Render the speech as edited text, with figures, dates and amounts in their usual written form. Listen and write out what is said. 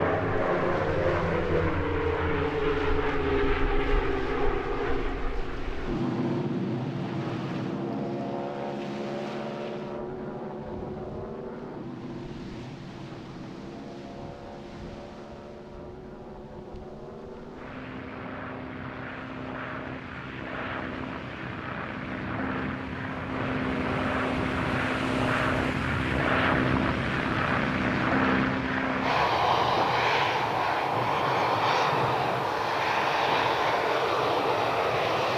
(no speech)